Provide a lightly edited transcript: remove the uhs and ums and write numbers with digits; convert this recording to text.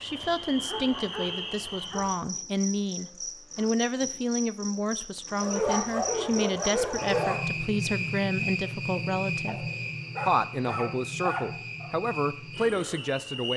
She felt instinctively that this was wrong and mean, and whenever the feeling of remorse was strong within her, she made a desperate effort to please her grim and difficult relative. Caught in a hopeless circle. However, Plato suggested a way